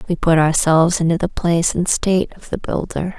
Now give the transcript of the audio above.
We put ourselves into the place and state of the builder.